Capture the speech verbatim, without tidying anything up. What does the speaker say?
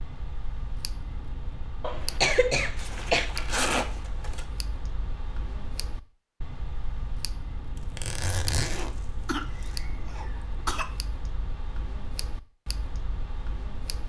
(no speech)